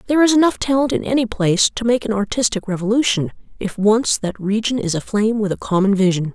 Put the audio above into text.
There is enough talent in any place to make an artistic revolution, if once that region is aflame with a common vision.